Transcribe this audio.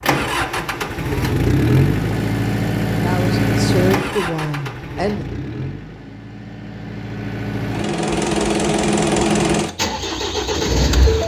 Serve the wine and